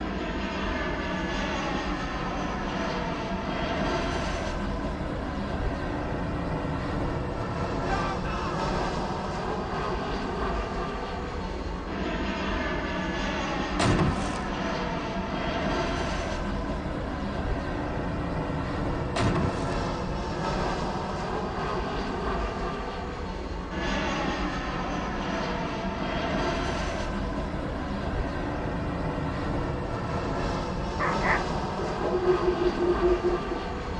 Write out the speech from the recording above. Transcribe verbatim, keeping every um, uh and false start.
(no speech)